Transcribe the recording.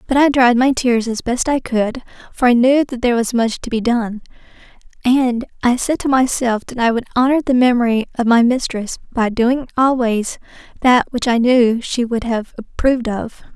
But I dried my tears as best I could, for I knew that there was much to be done. And I said to myself that I would honor the memory of my mistress by doing always that which I knew she would have approved of.